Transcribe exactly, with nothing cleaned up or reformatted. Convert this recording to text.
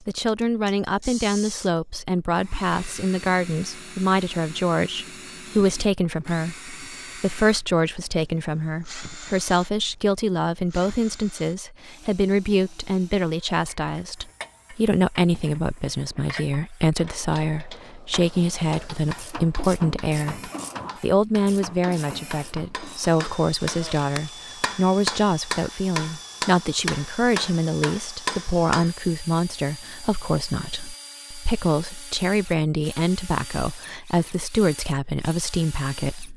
The children running up and down the slopes and broad paths in the gardens reminded her of George, who was taken from her. The first George was taken from her. Her selfish, guilty love in both instances had been rebuked and bitterly chastised. "You don't know anything about business, my dear," answered the sire, shaking his head with an important air. The old man was very much affected, so of course was his daughter, nor was Joss without feeling. Not that she would encourage him in the least, the poor uncouth monster, of course not. Pickles, cherry brandy, and tobacco, as the steward's cabin of a steam packet.